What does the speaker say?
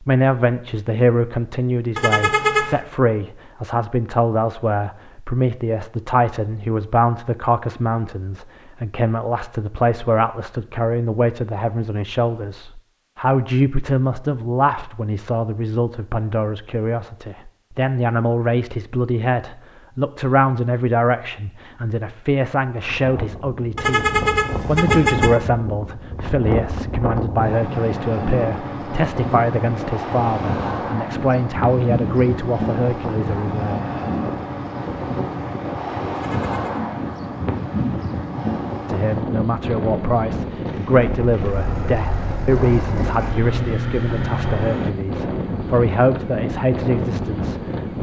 Many adventures the hero continued his way, set free, as has been told elsewhere. Prometheus, the Titan, who was bound to the Caucasus Mountains, and came at last to the place where Atlas stood carrying the weight of the heavens on his shoulders. How Jupiter must have laughed when he saw the result of Pandora's curiosity. Then the animal raised his bloody head, looked around in every direction, and in a fierce anger showed his ugly teeth. When the judges were assembled, Phyleus, commanded by Hercules to appear, testified against his father, and explained how he had agreed to offer Hercules a reward. To him, no matter at what price, the great deliverer, death. For reasons had Eurystheus given the task to Hercules, for he hoped that his hated existence